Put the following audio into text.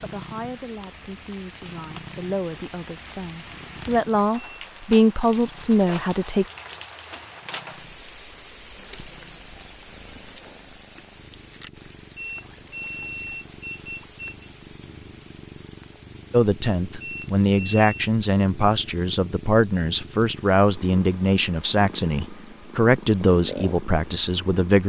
But the higher the lad continued to rise, the lower the others fell, till at last, being puzzled to know how to take the 10th, when the exactions and impostures of the Pardoners first roused the indignation of Saxony, corrected those evil practices with a vigor